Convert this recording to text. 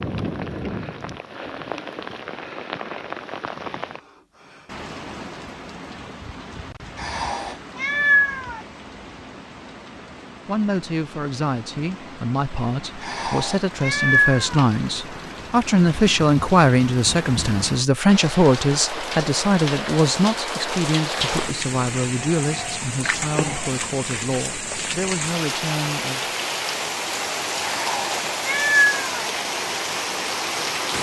One motive for anxiety, on my part, was set at rest in the first lines. After an official inquiry into the circumstances, the French authorities had decided that it was not expedient to put the survivor of the duelists and his child before a court of law. There was no return of